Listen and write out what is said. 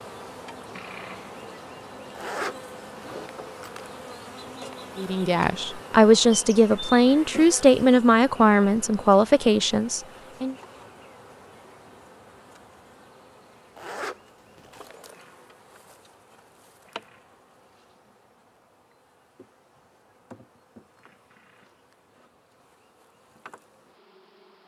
Eating dash. I was just to give a plain, true statement of my acquirements and qualifications.